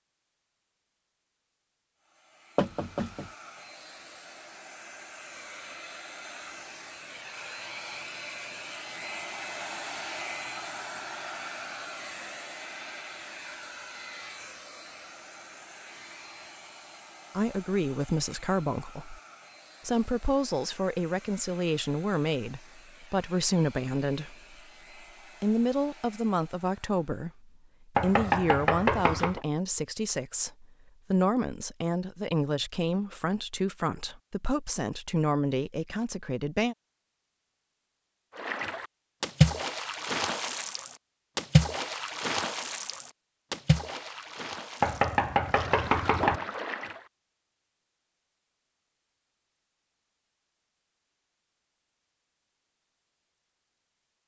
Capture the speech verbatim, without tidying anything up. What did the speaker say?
I agree with Missus Carbuncle. Some proposals for a reconciliation were made, but were soon abandoned. In the middle of the month of October, in the year one thousand sixty-six, the Normans and the English came front to front. The Pope sent to Normandy a consecrated band.